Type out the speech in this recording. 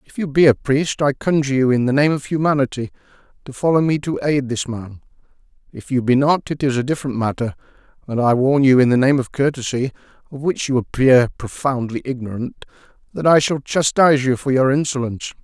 If you be a priest, I conjure you in the name of humanity to follow me to aid this man. If you be not, it is a different matter, and I warn you in the name of courtesy, of which you appear profoundly ignorant, that I shall chastise you for your insolence.